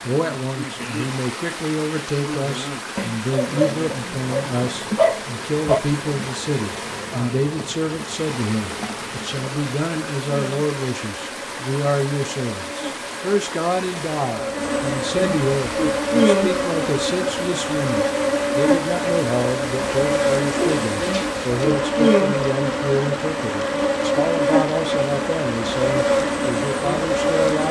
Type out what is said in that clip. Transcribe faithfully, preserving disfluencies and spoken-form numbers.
Go at once, and he may quickly overtake us, and bring evil upon us, and kill the people of the city. And David's servant said to him, It shall be done as our Lord wishes. We are your servants. Curse God and die. And he said to her, You speak like a senseless woman. David not know how, but told her his figures, for he had spoken to the unclear interpreter. Saul and God also not family, saying, Is your father still alive?